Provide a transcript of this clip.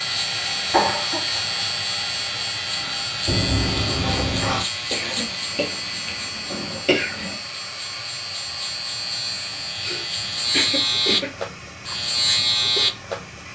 (no speech)